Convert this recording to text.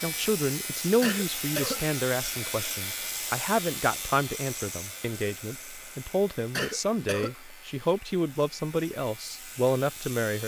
Now children, it's no use for you to stand there asking questions. I haven't got time to answer them. Engagement, and told him that someday she hoped he would love somebody else well enough to marry her.